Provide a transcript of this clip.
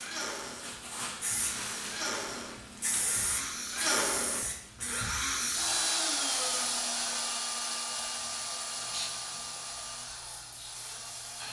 (no speech)